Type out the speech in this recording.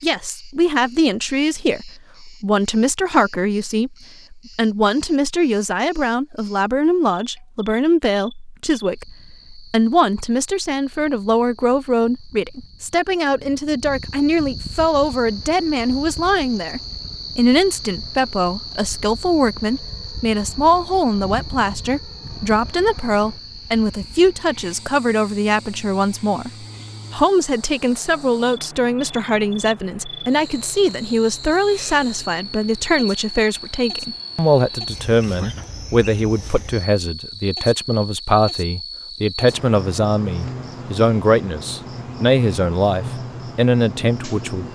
Yes, we have the entries here. One to Mr. Harker, you see, and one to Mr. Josiah Brown of Laburnum Lodge, Laburnum Vale, Chiswick, and one to Mr. Sandford of Lower Grove Road, Reading. Stepping out into the dark, I nearly fell over a dead man who was lying there. In an instant, Beppo, a skillful workman, made a small hole in the wet plaster, dropped in the pearl, and with a few touches covered over the aperture once more. Holmes had taken several notes during Mr. Harding's evidence, and I could see that he was thoroughly satisfied by the turn which affairs were taking. Cromwell had to determine whether he would put to hazard the attachment of his party, the attachment of his army, his own greatness, nay his own life, in an attempt which would